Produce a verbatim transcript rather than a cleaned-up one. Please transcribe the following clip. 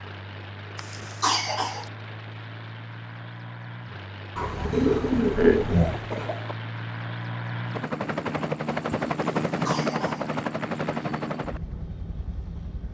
(no speech)